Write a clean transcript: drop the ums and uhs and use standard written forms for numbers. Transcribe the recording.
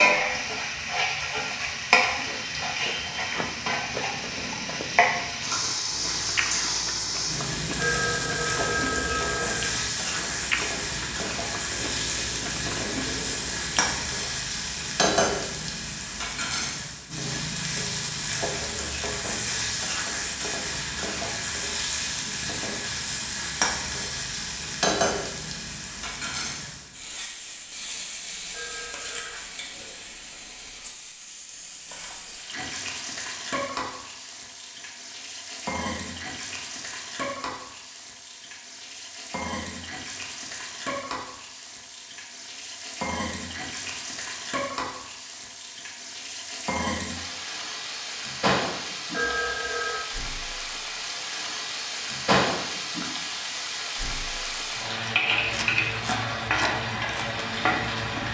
(no speech)